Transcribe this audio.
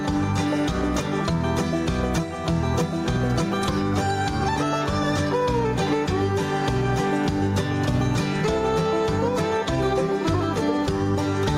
(no speech)